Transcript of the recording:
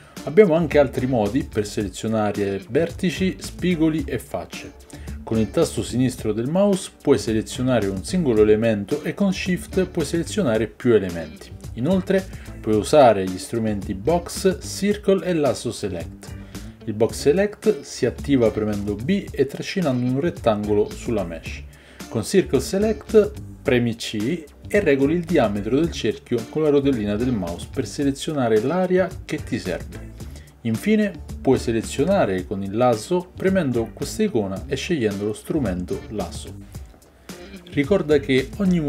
Abbiamo anche altri modi per selezionare vertici, spigoli e facce. Con il tasto sinistro del mouse puoi selezionare un singolo elemento e con Shift puoi selezionare più elementi. Inoltre puoi usare gli strumenti Box, Circle e Lasso Select. Il Box Select si attiva premendo B e trascinando un rettangolo sulla mesh. Con Circle Select premi C e regoli il diametro del cerchio con la rotellina del mouse per selezionare l'area che ti serve. Infine puoi selezionare con il lasso premendo questa icona e scegliendo lo strumento lasso. Ricorda che ogni